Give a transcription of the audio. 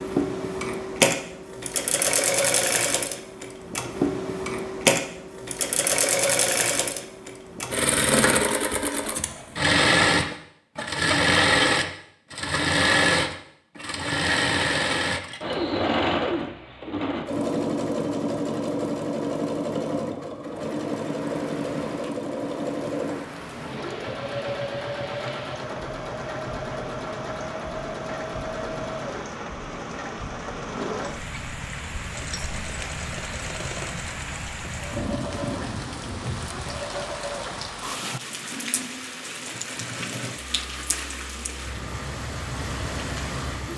(no speech)